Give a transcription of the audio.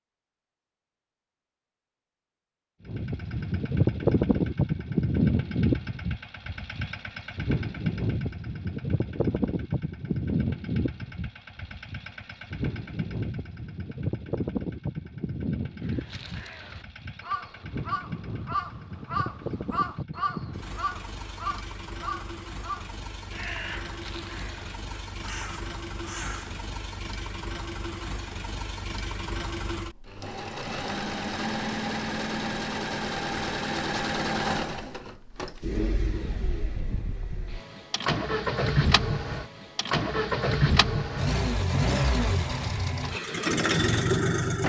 (no speech)